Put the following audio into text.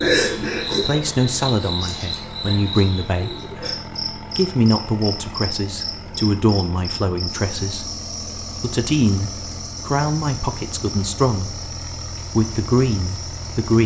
Place no salad on my head when you bring the bay. Give me not the watercresses to adorn my flowing tresses, but at e'en crown my pockets good and strong with the green